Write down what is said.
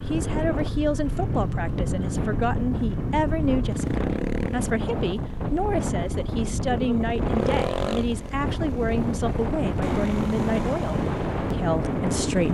He's head over heels in football practice and has forgotten he ever knew Jessica. As for Hippie, Nora says that he's studying night and day, and that he's actually worrying himself away by burning the midnight oil. Held and straightened